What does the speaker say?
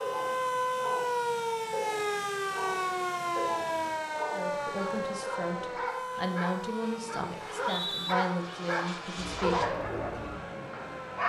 Opened his front and mounting on his stomach, stamped violently with his feet.